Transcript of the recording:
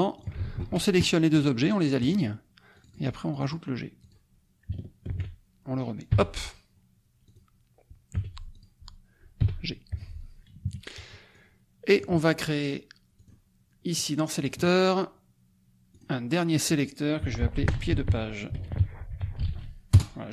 On sélectionne les deux objets, on les aligne, et après on rajoute le G. On le remet. Hop. G. Et on va créer ici dans sélecteur un dernier sélecteur que je vais appeler pied de page.